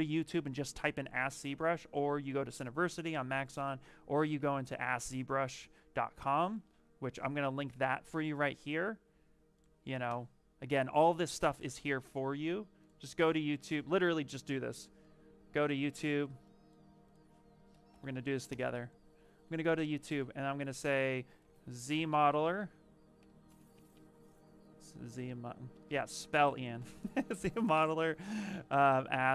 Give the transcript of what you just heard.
YouTube and just type in Ask ZBrush, or you go to Cineversity on Maxon, or you go into AskZBrush.com, which I'm going to link that for you right here. You know, again, all this stuff is here for you. Just go to YouTube. Literally just do this. Go to YouTube. We're going to do this together. I'm going to go to YouTube, and I'm going to say ZModeler. Yeah, spell Ian. ZModeler.